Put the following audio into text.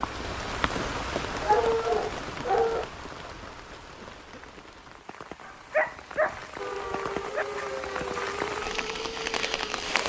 (no speech)